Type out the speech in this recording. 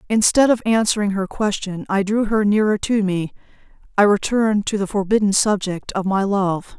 Instead of answering her question, I drew her nearer to me. I returned to the forbidden subject of my love.